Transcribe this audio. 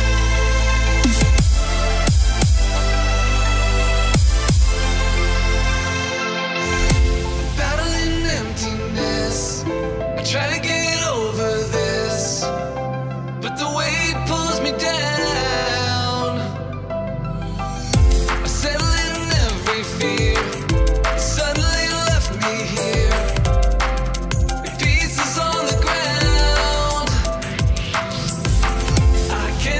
I can't